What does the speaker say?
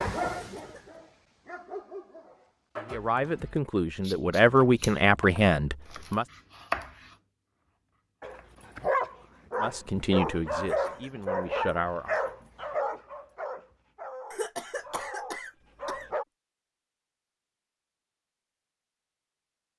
We arrive at the conclusion that whatever we can apprehend must continue to exist, even when we shut our eyes.